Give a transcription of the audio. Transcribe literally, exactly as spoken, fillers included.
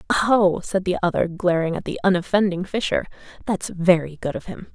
"Oh," said the other, glaring at the unoffending Fisher, "that's very good of him.